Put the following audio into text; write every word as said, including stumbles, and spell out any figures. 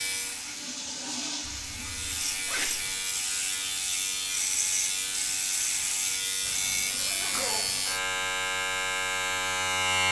(no speech)